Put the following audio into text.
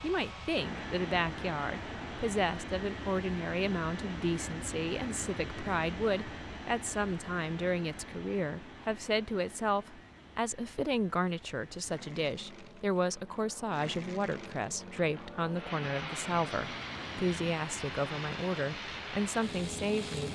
You might think that a backyard possessed of an ordinary amount of decency and civic pride would, at some time during its career, have said to itself, as a fitting garniture to such a dish, there was a corsage of watercress draped on the corner of the salver, enthusiastic over my order, and something saved me